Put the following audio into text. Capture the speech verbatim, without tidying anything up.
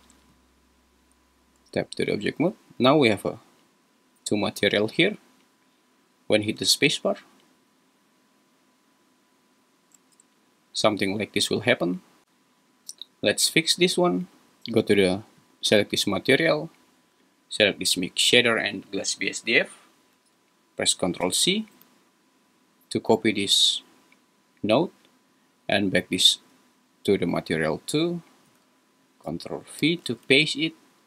Tap to the object mode. Now we have a two material here. When hit the spacebar, something like this will happen. Let's fix this one. Go to the select this material, select this mix shader and glass B S D F. Press control C to copy this node and back this to the material two. control V to paste it.